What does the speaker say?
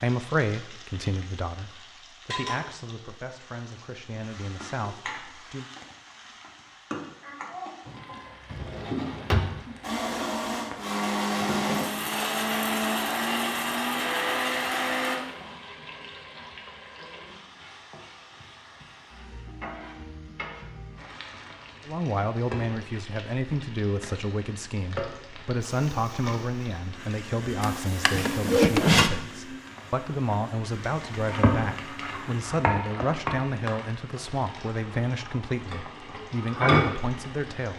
"I am afraid," continued the daughter, "that the acts of the professed friends of Christianity in the South do..." For a long while, the old man refused to have anything to do with such a wicked scheme, but his son talked him over in the end, and they killed the oxen as they had killed the sheep and the pigs, collected them all, and was about to drive them back, when suddenly they rushed down the hill into the swamp, where they vanished completely, leaving only the points of their tails